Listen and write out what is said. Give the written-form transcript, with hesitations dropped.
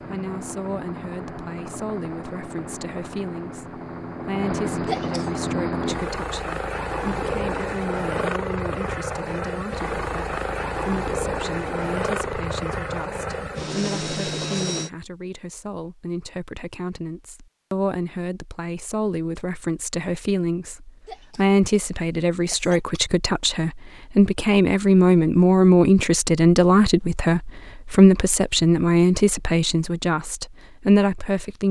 I now saw and heard the play solely with reference to her feelings. I anticipated every stroke which could touch her, and became every moment more and more interested and delighted with her, from the perception that my anticipations were just, and that I perfectly knew how to read her soul and interpret her countenance. I saw and heard the play solely with reference to her feelings. I anticipated every stroke which could touch her, and became every moment more and more interested and delighted with her, from the perception that my anticipations were just, and that I perfectly